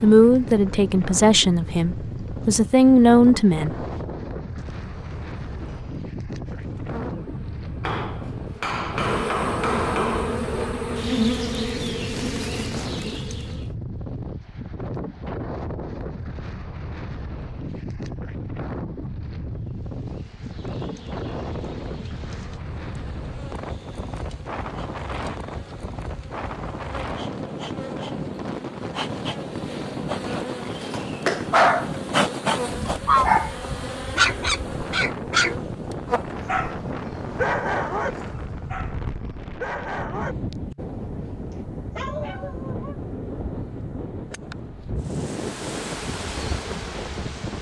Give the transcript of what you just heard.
The mood that had taken possession of him was a thing known to men.